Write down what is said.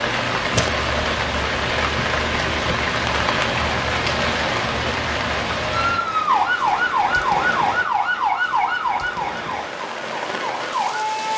(no speech)